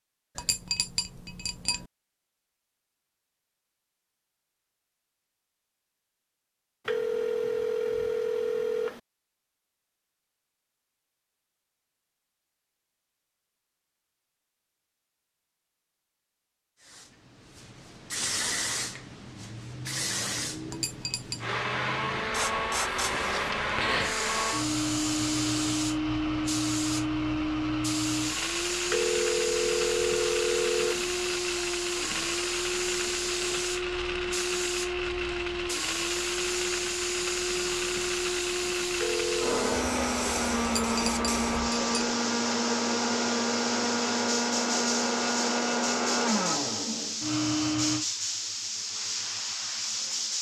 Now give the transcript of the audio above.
(no speech)